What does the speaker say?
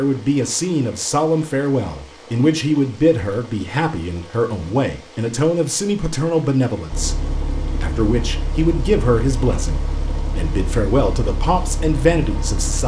there would be a scene of solemn farewell, in which he would bid her be happy in her own way, in a tone of semi-paternal benevolence, after which he would give her his blessing, and bid farewell to the pomps and vanities of society.